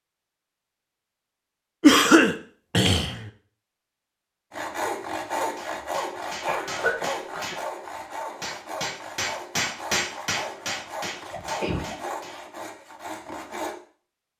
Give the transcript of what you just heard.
(no speech)